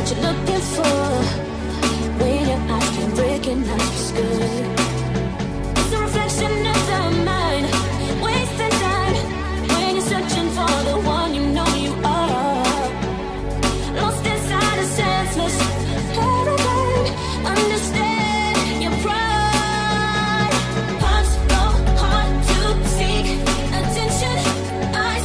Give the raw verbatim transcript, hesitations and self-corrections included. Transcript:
what you're looking for. When your eyes can recognize what's good. It's a reflection of the mind, wasting time when you're searching for the one you know you are. Lost inside a senseless paradigm. Understand your pride. Hearts go hard to seek attention.